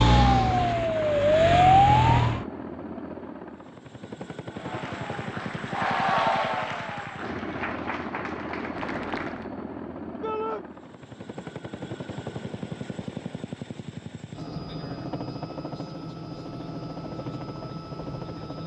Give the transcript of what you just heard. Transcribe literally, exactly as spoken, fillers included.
(no speech)